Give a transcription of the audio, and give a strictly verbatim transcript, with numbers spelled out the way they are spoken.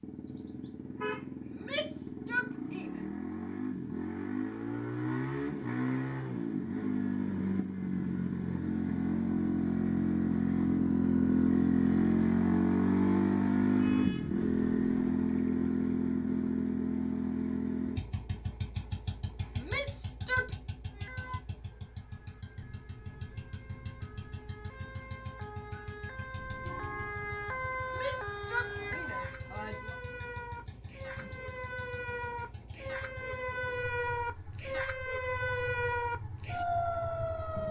Mister Penis. Mister Mister Penis, I'd love...